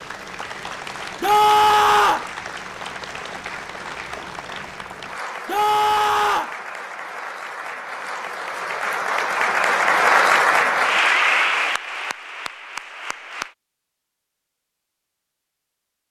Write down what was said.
(no speech)